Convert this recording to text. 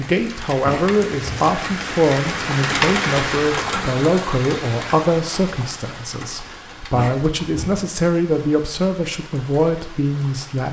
Gate, however, is often formed in equation of by local or other circumstances, by which it is necessary that the observer should avoid being misled.